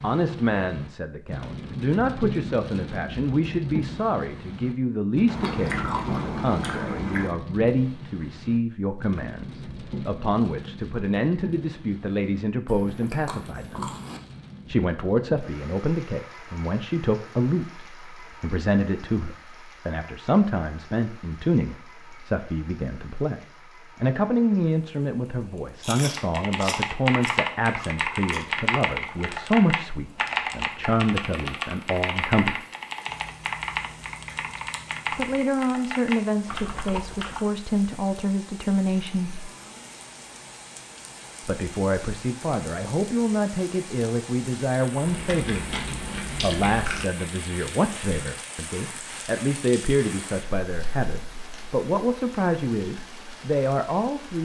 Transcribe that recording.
"Honest man," said the Count, "do not put yourself in a passion. We should be sorry to give you the least occasion. On the contrary, we are ready to receive your commands." Upon which, to put an end to the dispute, the ladies interposed and pacified them. She went towards Safie and opened the case, from whence she took a lute and presented it to her. Then, after some time spent in tuning it, Safie began to play, and accompanying the instrument with her voice, sung a song about the torments that absence creates to lovers, with so much sweetness that it charmed the Caliph and all the company. But later on, certain events took place which forced him to alter his determination. But before I proceed farther, I hope you will not take it ill if we desire one favor. "Alas," said the vizier, "what favor?" "At least they appear to be such by their habits. But what will surprise you is, they are all free